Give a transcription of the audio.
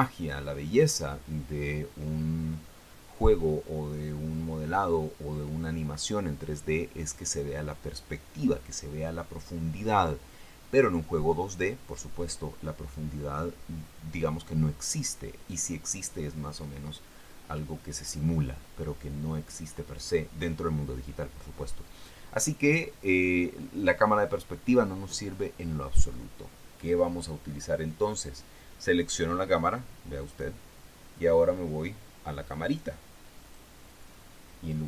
magia, la belleza de un juego o de un modelado o de una animación en 3D es que se vea la perspectiva, que se vea la profundidad. Pero en un juego 2D, por supuesto, la profundidad digamos que no existe, y si existe es más o menos algo que se simula, pero que no existe per se dentro del mundo digital, por supuesto. Así que la cámara de perspectiva no nos sirve en lo absoluto. ¿Qué vamos a utilizar entonces? Selecciono la cámara, vea usted, y ahora me voy a la camarita. Y en